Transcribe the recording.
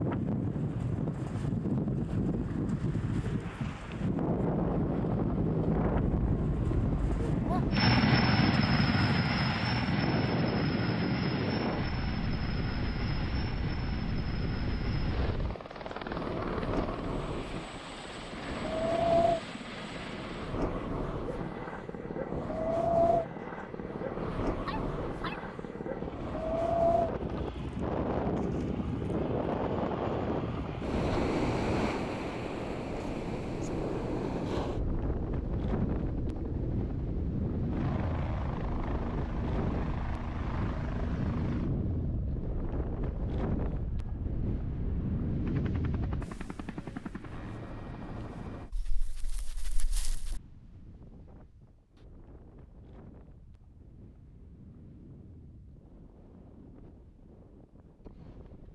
(no speech)